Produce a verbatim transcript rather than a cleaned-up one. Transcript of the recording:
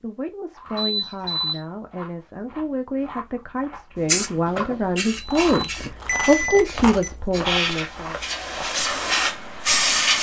The wind was blowing hard now, and as Uncle Wiggily had the kite string wound around his pole, of course he was pulled almost off.